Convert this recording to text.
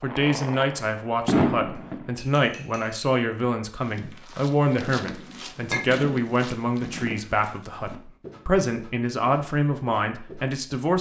For days and nights I have watched the hut, and tonight, when I saw your villains coming, I warned the hermit, and together we went among the trees back of the hut. Present, in his odd frame of mind, and its divorced